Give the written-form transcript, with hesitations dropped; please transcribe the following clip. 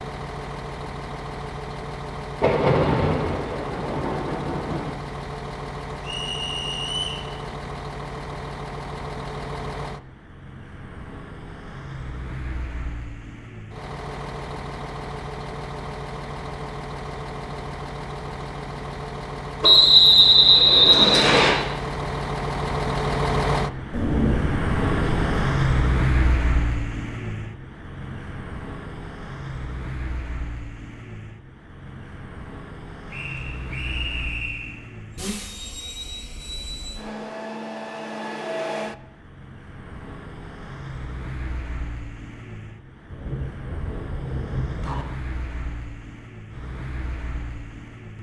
(no speech)